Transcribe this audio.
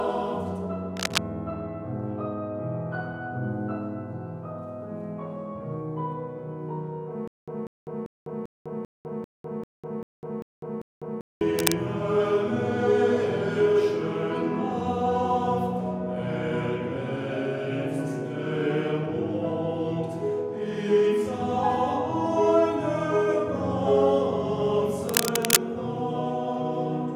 (no speech)